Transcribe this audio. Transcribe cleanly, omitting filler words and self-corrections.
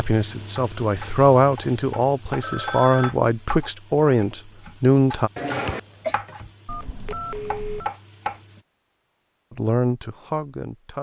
Happiness itself do I throw out into all places far and wide, twixt orient, noontide. Learn to hug and touch.